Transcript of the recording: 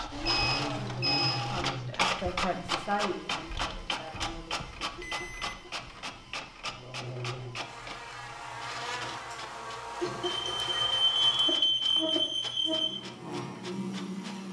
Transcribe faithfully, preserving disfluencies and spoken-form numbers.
They're trying to say.